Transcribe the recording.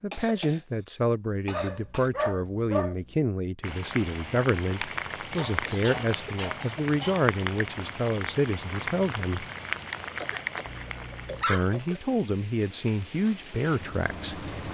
The pageant that celebrated the departure of William McKinley to the seat of government was a fair estimate of the regard in which his fellow citizens held him. In turn he told them he had seen huge bear tracks.